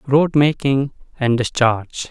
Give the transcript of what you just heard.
road making and discharge.